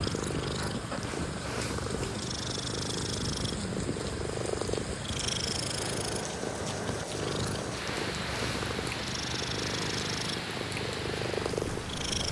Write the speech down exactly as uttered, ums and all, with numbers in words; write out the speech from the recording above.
(no speech)